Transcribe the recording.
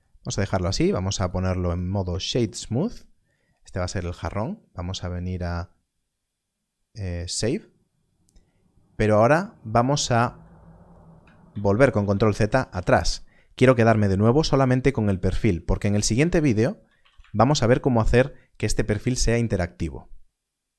Vamos a dejarlo así, vamos a ponerlo en modo Shade Smooth. Este va a ser el jarrón. Vamos a venir a Save. Pero ahora vamos a volver con Control Z atrás. Quiero quedarme de nuevo solamente con el perfil, porque en el siguiente vídeo vamos a ver cómo hacer que este perfil sea interactivo.